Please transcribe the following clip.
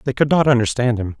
They could not understand him.